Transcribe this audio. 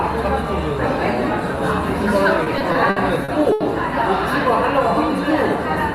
(no speech)